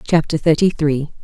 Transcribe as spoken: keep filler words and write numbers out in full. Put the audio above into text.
Chapter thirty-three.